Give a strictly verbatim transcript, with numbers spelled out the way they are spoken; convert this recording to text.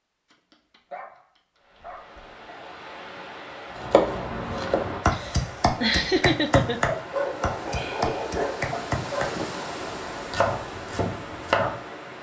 (no speech)